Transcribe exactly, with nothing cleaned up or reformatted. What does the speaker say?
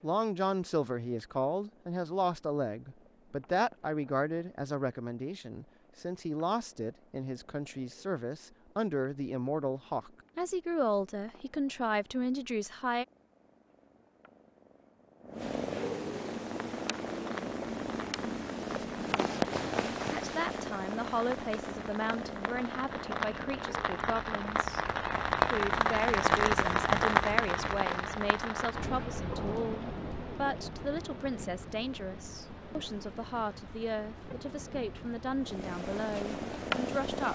Long John Silver he is called, and has lost a leg, but that I regarded as a recommendation, since he lost it in his country's service under the immortal Hawk. As he grew older, he contrived to introduce high At that time, the hollow places of the mountain were inhabited by creatures called goblins, who, for various reasons and in various ways, made themselves troublesome to all, but to the little princess dangerous. Portions of the heart of the earth that have escaped from the dungeon down below, and rushed up